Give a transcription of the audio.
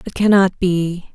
It cannot be.